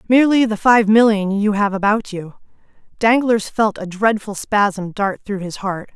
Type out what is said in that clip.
merely the 5 million you have about you. Danglars felt a dreadful spasm dart through his heart.